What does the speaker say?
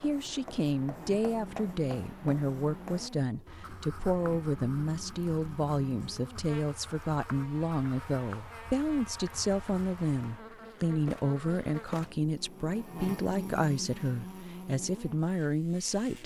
Here she came day after day when her work was done to pore over the musty old volumes of tales forgotten long ago. Balanced itself on the limb, leaning over and cocking its bright bead-like eyes at her, as if admiring the sight.